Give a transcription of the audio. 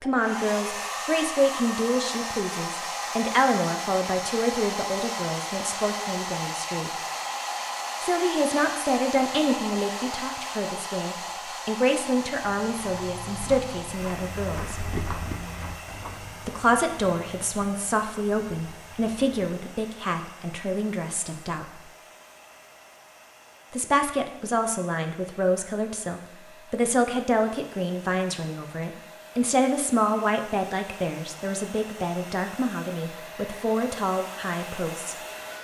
Come on, girls. Grace Waite can do as she pleases. And Eleanor, followed by 2 or 3 of the older girls, went sportfully down the street. Sylvie has not said or done anything to make you talk to her this way. And Grace linked her arm with Sylvia's and stood facing the other girls. The closet door had swung softly open, and a figure with a big hat and trailing dress stepped out. This basket was also lined with rose-colored silk, but the silk had delicate green vines running over it. Instead of a small white bed like theirs, there was a big bed of dark mahogany with 4 tall, high posts.